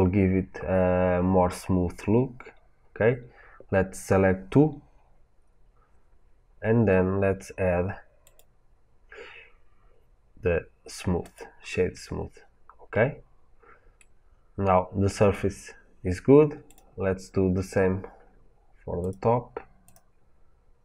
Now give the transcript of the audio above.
I'll give it a more smooth look. Okay, let's select 2 and then let's add the shade smooth. Okay, now the surface is good. Let's do the same for the top.